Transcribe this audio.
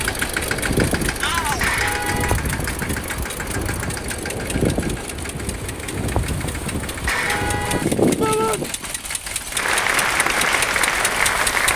(no speech)